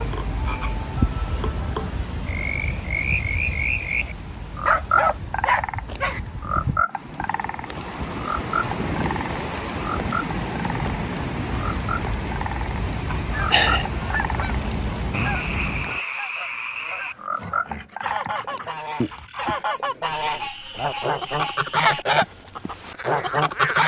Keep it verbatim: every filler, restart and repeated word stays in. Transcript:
(no speech)